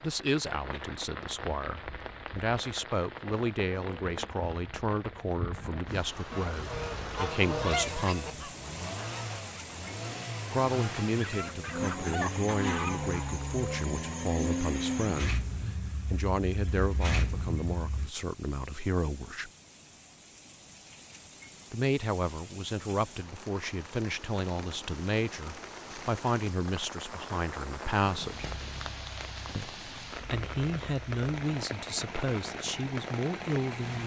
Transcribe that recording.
"This is Allington," said the Squire, and as he spoke Lily Dale and Grace Crawley turned a corner from the Guestwick road and came close upon them. Cradell had communicated to the company in the drawing room the great good fortune which had fallen upon his friend, and Johnny had thereby become the mark of a certain amount of hero worship. The maid, however, was interrupted before she had finished telling all this to the Major by finding her mistress behind her in the passage. "And he had no reason to suppose that she was more ill than